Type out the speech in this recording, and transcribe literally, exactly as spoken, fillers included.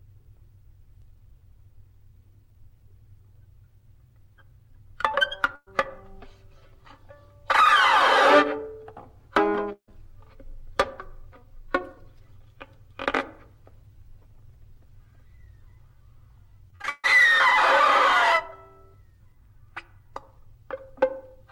(no speech)